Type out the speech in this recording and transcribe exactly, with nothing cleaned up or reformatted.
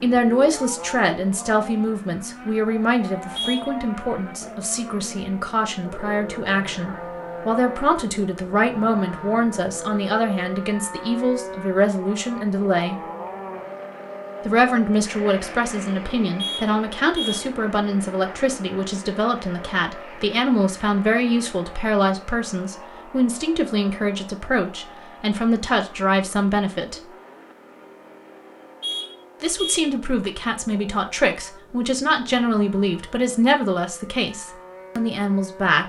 In their noiseless tread and stealthy movements, we are reminded of the frequent importance of secrecy and caution prior to action, while their promptitude at the right moment warns us, on the other hand, against the evils of irresolution and delay. The Reverend Mister Wood expresses an opinion that on account of the superabundance of electricity which is developed in the cat, the animal is found very useful to paralyzed persons, who instinctively encourage its approach, and from the touch derive some benefit. This would seem to prove that cats may be taught tricks, which is not generally believed, but is nevertheless the case. On the animal's back,